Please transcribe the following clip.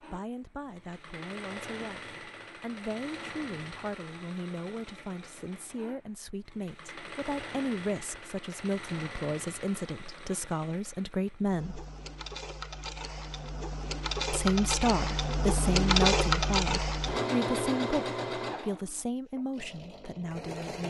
By and by that boy learns a walk, and very truly and heartily will he know where to find a sincere and sweet mate, without any risk such as Milton deplores as incident to scholars and great men. Same star, the same melting cloud, read the same book, feel the same emotion that now delight me.